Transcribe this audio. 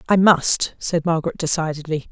"I must," said Margaret decidedly.